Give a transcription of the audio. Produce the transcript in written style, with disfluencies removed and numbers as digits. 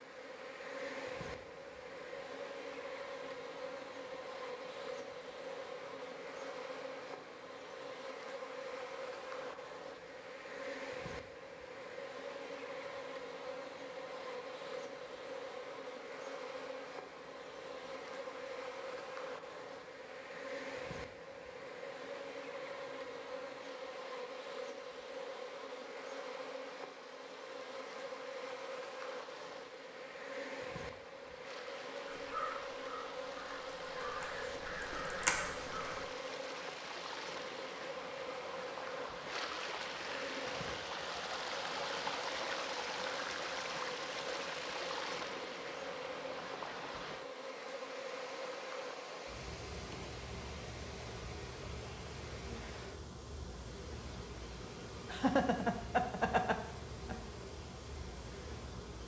(no speech)